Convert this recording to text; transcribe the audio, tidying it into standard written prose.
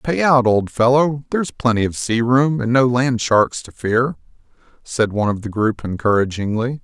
"Pay out, old fellow. There's plenty of sea room and no land sharks to fear," said one of the group encouragingly.